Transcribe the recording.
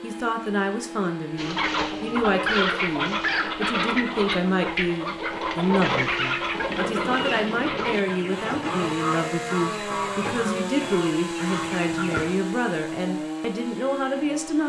You thought that I was fond of you. You knew I cared for you, but you didn't think I might be in love with you. But you thought that I might marry you without being in love with you, because you did believe I had tried to marry your brother, and I didn't know how to be a stenographer.